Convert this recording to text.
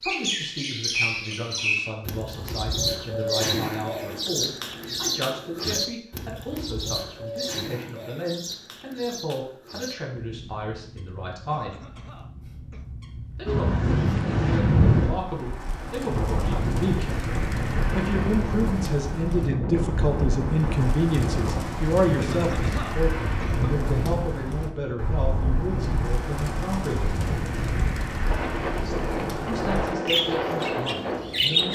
From Mr. Stevens' account of his uncle's sudden loss of sight in the right eye after a fall, I judged that Geoffrey had also suffered from dislocation of the lens and therefore had a tremulous iris in the right eye. They were not remarkable, they were more unique. If your imprudence has ended in difficulties and inconveniences, you are yourself disappointed, and with the help of a little better health, you would support them and conquer them.